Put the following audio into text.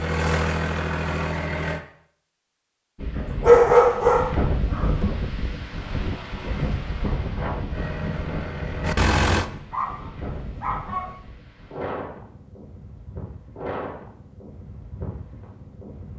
(no speech)